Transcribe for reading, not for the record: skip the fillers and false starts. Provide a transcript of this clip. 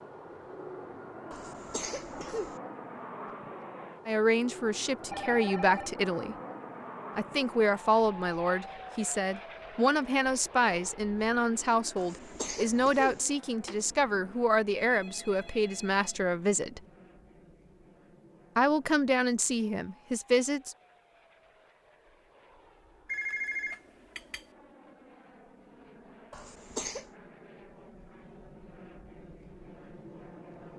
I arranged for a ship to carry you back to Italy. I think we are followed, my lord, he said. One of Hanno's spies in Manon's household is no doubt seeking to discover who are the Arabs who have paid his master a visit. I will come down and see him. His visits...